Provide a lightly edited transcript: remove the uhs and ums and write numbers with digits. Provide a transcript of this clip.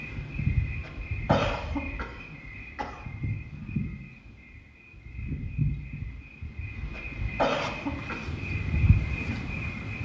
(no speech)